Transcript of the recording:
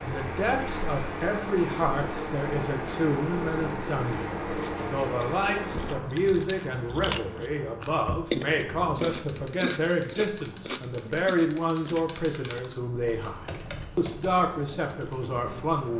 In the depths of every heart there is a tomb and a dungeon. Though the lights, the music, and revelry above may cause us to forget their existence and the buried ones or prisoners whom they hide. Those dark receptacles are flung